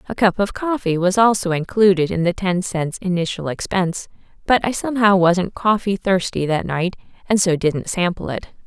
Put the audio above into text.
A cup of coffee was also included in the 10 cents initial expense, but I somehow wasn't coffee thirsty that night and so didn't sample it.